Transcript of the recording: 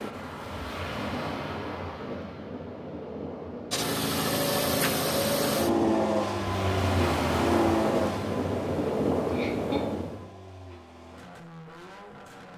(no speech)